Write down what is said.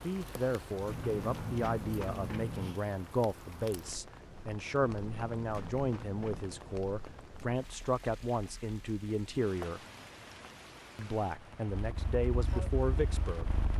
He, therefore, gave up the idea of making Grand Gulf the base, and Sherman having now joined him with his corps, Grant struck at once into the interior. Black, and the next day was before Vicksburg.